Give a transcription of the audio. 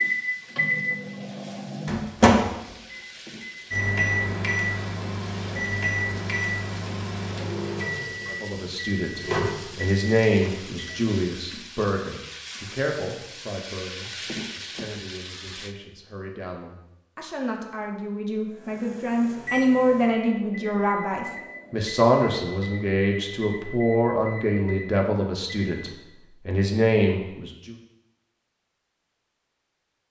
Of a student, and his name was Julius Berger. Be careful, cried Berger, as Kennedy in his impatience hurried down them. I shall not argue with you, my good friends, any more than I did with your rabbis. Miss Saunderson was engaged to a poor, ungainly devil of a student, and his name was Julius.